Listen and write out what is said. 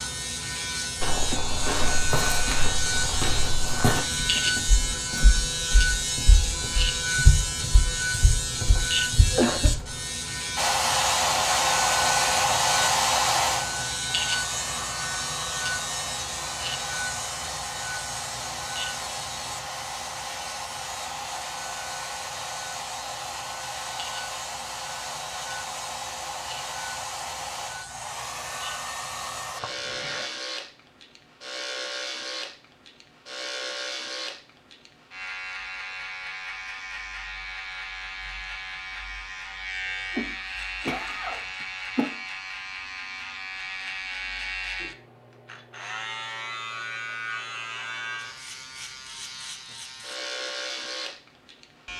(no speech)